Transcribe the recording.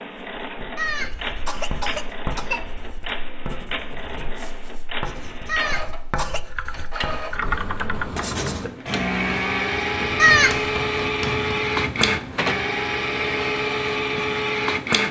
(no speech)